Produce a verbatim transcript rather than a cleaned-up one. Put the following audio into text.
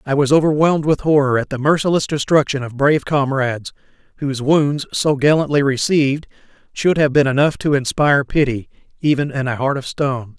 I was overwhelmed with horror at the merciless destruction of brave comrades, whose wounds, so gallantly received, should have been enough to inspire pity, even in a heart of stone.